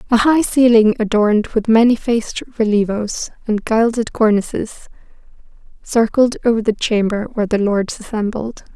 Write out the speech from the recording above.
A high ceiling adorned with many-faced relievos and gilded cornices circled over the chamber where the lords assembled.